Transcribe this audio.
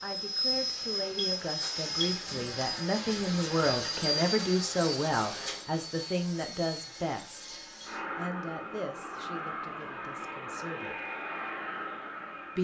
I declared to Lady Augusta briefly that nothing in the world can ever do so well as the thing that does best, and at this she looked a little disconcerted.